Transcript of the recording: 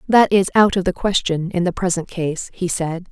"That is out of the question in the present case," he said.